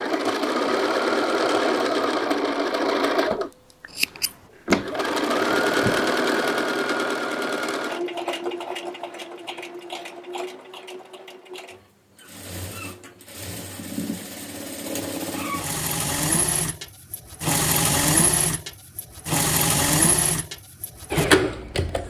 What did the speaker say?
(no speech)